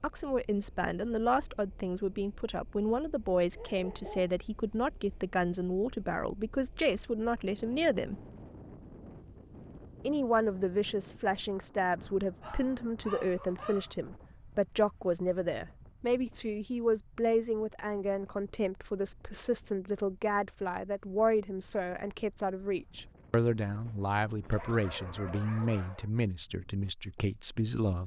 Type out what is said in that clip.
oxen were inspanned and the last odd things were being put up when one of the boys came to say that he could not get the guns and water barrel because Jess would not let him near them. Any one of the vicious flashing stabs would have pinned him to the earth and finished him, but Jock was never there. Maybe too he was blazing with anger and contempt for this persistent little gadfly that worried him so and kept out of reach. Further down, lively preparations were being made to minister to Mr. Catesby's love.